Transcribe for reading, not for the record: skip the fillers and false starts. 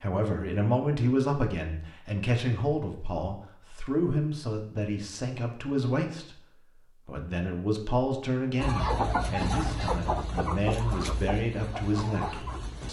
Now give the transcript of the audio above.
However, in a moment he was up again, and catching hold of Paul, threw him so that he sank up to his waist. But then it was Paul's turn again, and this time the man was buried up to his neck.